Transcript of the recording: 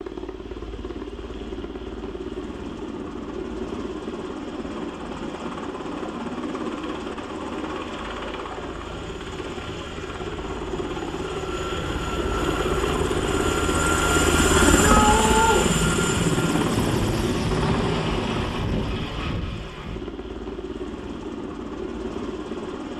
(no speech)